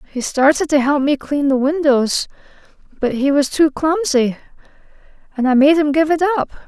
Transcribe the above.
He started to help me clean the windows, but he was too clumsy, and I made him give it up.